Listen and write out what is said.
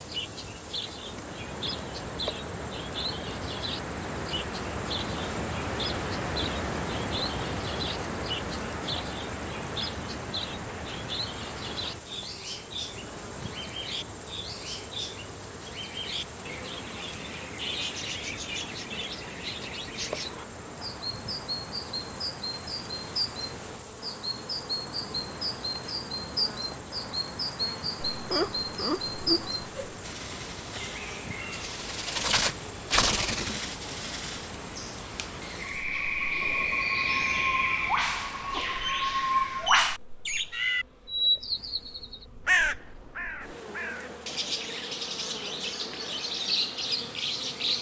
(no speech)